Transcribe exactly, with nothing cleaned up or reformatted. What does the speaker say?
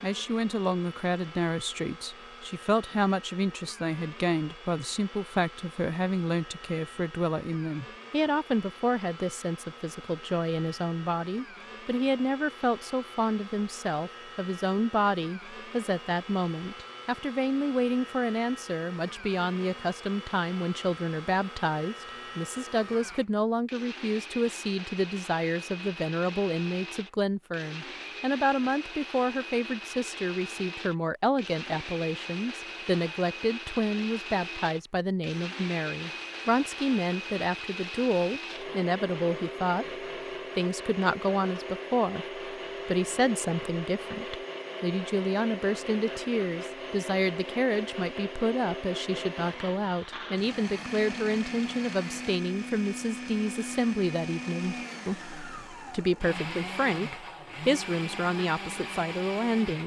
As she went along the crowded narrow streets, she felt how much of interest they had gained by the simple fact of her having learned to care for a dweller in them. He had often before had this sense of physical joy in his own body, but he had never felt so fond of himself, of his own body, as at that moment. After vainly waiting for an answer, much beyond the accustomed time when children are baptized, Missus Douglas could no longer refuse to accede to the desires of the venerable inmates of Glenfern, and about a month before her favored sister received her more elegant appellations, the neglected twin was baptized by the name of Mary. Vronsky meant that after the duel, inevitable he thought, things could not go on as before, but he said something different. Lady Juliana burst into tears, desired the carriage might be put up as she should not go out, and even declared her intention of abstaining from Missus D's assembly that evening. To be perfectly frank, his rooms were on the opposite side of the landing,